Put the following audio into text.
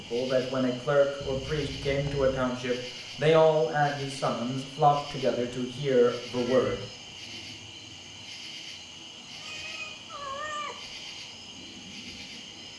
That when a clerk or priest came to a township, they all at his summons flocked together to hear the word.